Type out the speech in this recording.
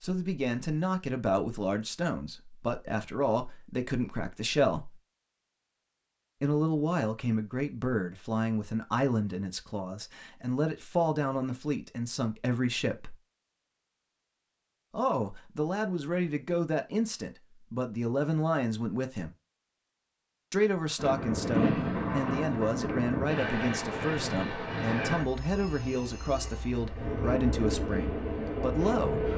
so they began to knock it about with large stones, but after all they couldn't crack the shell. In a little while came a great bird flying with an island in its claws, and let it fall down on the fleet and sunk every ship. Oh, the lad was ready to go that instant, but the 11 lions went with him. Straight over stock and stone, and the end was it ran right up against a fir stump and tumbled head over heels across the field right into a spring. But lo,